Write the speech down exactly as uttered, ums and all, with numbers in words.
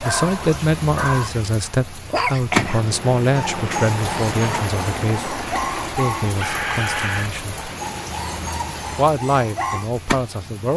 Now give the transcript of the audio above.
The sight that met my eyes as I stepped out upon a small ledge which ran before the entrance of the cave filled me with consternation. Wildlife in all parts of the world